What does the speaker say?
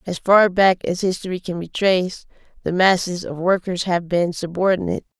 As far back as history can be traced, the masses of workers have been subordinate